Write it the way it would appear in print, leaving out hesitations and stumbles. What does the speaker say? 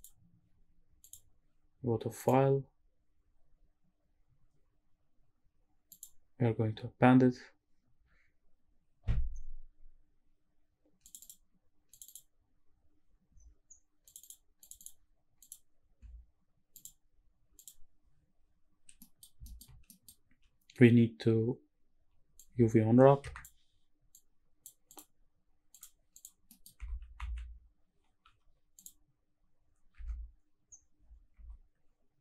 Go to File. We are going to append it. We need to UV unwrap.